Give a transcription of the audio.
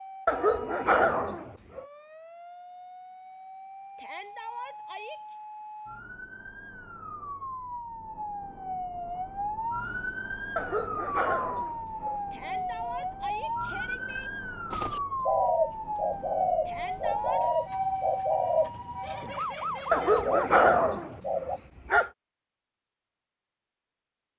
10,000 ayık. Are you kidding me? 10,000?